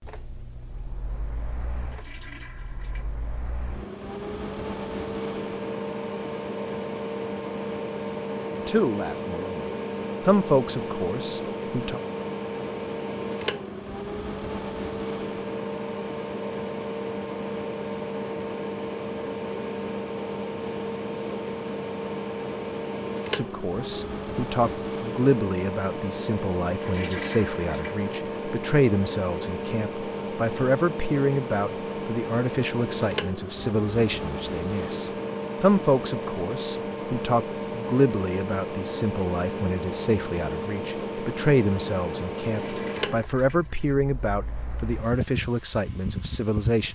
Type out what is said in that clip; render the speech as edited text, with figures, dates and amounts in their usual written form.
Too, laughed Melinda. Some folks, of course, who talk. Of course, who talk glibly about the simple life when it is safely out of reach, betray themselves in camp by forever peering about for the artificial excitements of civilization which they miss. Some folks, of course, who talk glibly about the simple life when it is safely out of reach, betray themselves in camp by forever peering about for the artificial excitements of civilization.